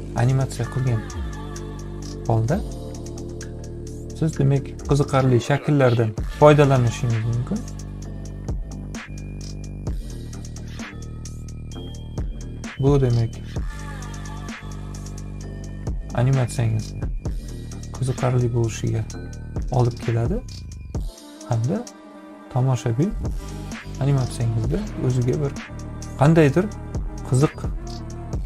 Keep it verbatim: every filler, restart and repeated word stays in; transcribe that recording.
animatsiya qilgan holda siz demak qiziqarli shakllardan foydalanishingiz mumkin. Bu demak animatsiyangiz qiziqarli bo'lishiga olib keladi hamda tomoshabin animatsiyangizda o'ziga bir qandaydir qiziq